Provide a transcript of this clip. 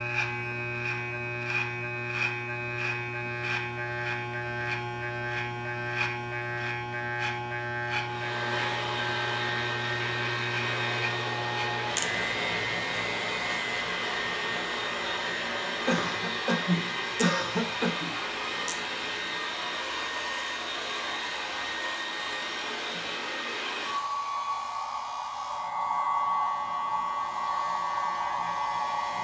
(no speech)